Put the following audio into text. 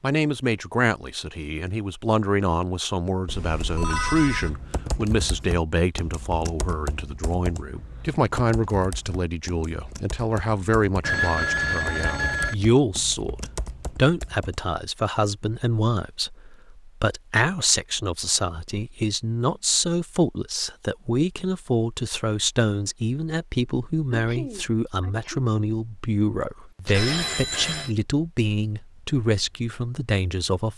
"My name is Major Grantley," said he, and he was blundering on with some words about his own intrusion when Mrs. Dale begged him to follow her into the drawing-room. "Give my kind regards to Lady Julia, and tell her how very much obliged to her I am." "Your sort don't advertise for husband and wives, but our section of society is not so faultless that we can afford to throw stones even at people who marry through a matrimonial bureau. Very fetching little being to rescue from the dangers of a